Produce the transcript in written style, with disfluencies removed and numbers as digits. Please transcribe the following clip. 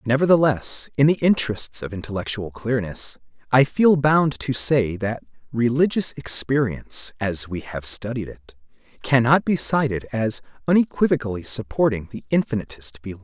Nevertheless, in the interests of intellectual clearness, I feel bound to say that religious experience, as we have studied it, cannot be cited as unequivocally supporting the infinitist belief.